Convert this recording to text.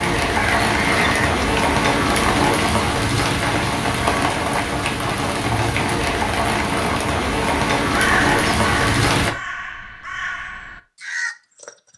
(no speech)